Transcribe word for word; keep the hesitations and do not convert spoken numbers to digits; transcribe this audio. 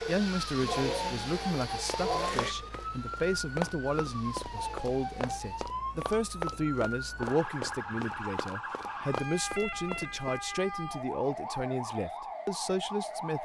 Young Mister Richards was looking like a stuffed fish, and the face of Mister Waller's niece was cold and set. The first of the three runners, the walking stick manipulator, had the misfortune to charge straight into the old Etonian's left. The socialist's method